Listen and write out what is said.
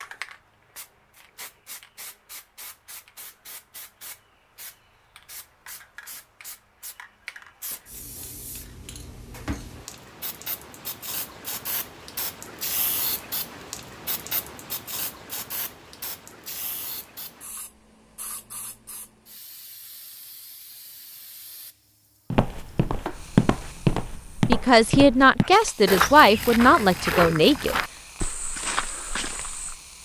Because he had not guessed that his wife would not like to go naked.